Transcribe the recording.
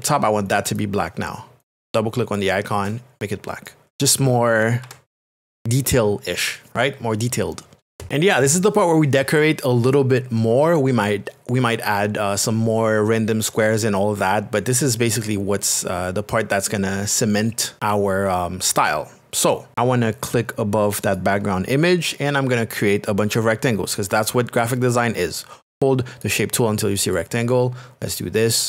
top, I want that to be black now. Double click on the icon, make it black. Just more detail-ish, right? More detailed. And yeah, this is the part where we decorate a little bit more. We might add some more random squares and all of that, but this is basically what's the part that's gonna cement our style. So I want to click above that background image and I'm going to create a bunch of rectangles because that's what graphic design is. Hold the shape tool until you see a rectangle. Let's do this.